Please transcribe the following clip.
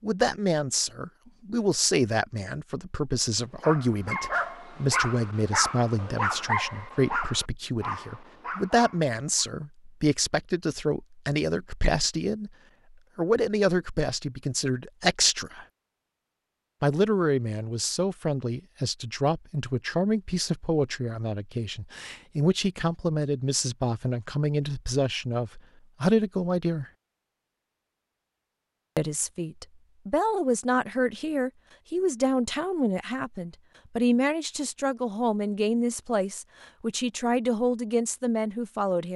Would that man, sir, we will say that man for the purposes of argument, Mr. Wegg made a smiling demonstration of great perspicuity here. Would that man, sir, be expected to throw any other capacity in? Or would any other capacity be considered extra? My literary man was so friendly as to drop into a charming piece of poetry on that occasion, in which he complimented Mrs. Boffin on coming into possession of... How did it go, my dear? At his feet. Bella was not hurt here. He was downtown when it happened, but he managed to struggle home and gain this place, which he tried to hold against the men who followed him.